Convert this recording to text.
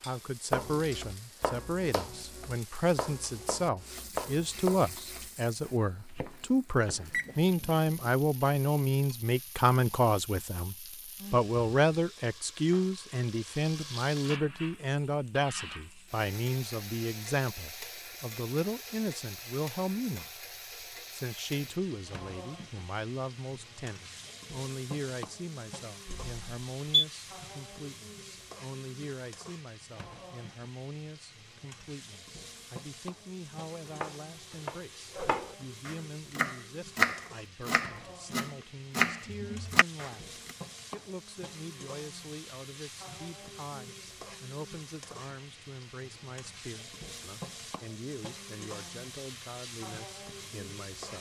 How could separation separate us when presence itself is to us, as it were, too present? Meantime, I will by no means make common cause with them, but will rather excuse and defend my liberty and audacity by means of the example of the little innocent Wilhelmina, since she too is a lady whom I love most tenderly. Only here I see myself in harmonious completeness. Only here I see myself in harmonious completeness. I bethink me how at our last embrace, you vehemently resisted, I burst into simultaneous tears and laughter. It looks at me joyously out of its deep eyes, and opens its arms to embrace my spirit, and you and your gentle godliness in myself.